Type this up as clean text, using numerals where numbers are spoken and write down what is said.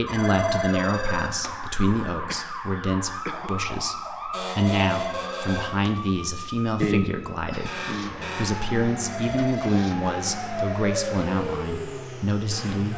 Right and left of the narrow pass between the oaks were dense bushes, and now, from behind these a female figure glided, whose appearance even in the gloom was, though graceful in outline, noticeably